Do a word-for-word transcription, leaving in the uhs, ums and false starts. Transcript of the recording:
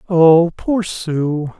Oh, poor Sue.